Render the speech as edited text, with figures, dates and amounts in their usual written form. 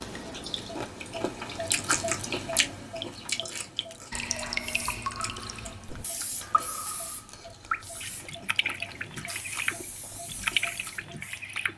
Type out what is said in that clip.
(no speech)